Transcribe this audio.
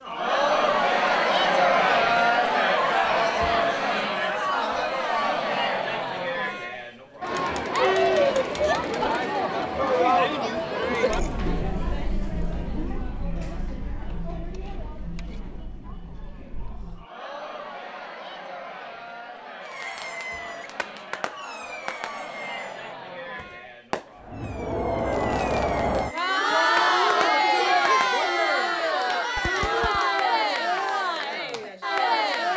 (no speech)